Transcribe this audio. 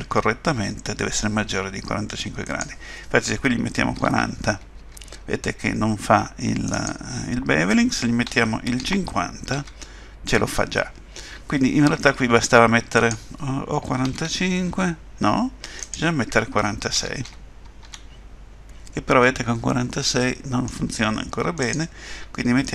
correttamente deve essere maggiore di 45 gradi. Infatti se qui gli mettiamo 40, vedete che non fa il beveling, se gli mettiamo il 50 ce lo fa già. Quindi in realtà qui bastava mettere o 45, no, bisogna mettere 46, che però vedete con 46 non funziona ancora bene, quindi mettiamo